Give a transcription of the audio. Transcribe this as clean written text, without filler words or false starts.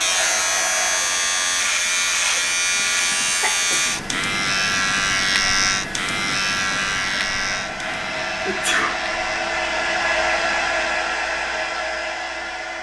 (no speech)